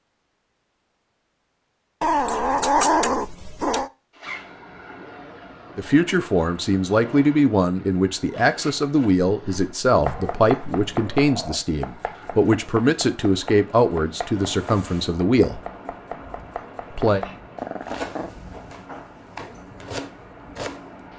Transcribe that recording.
The future form seems likely to be one in which the axis of the wheel is itself the pipe which contains the steam, but which permits it to escape outwards to the circumference of the wheel. Play.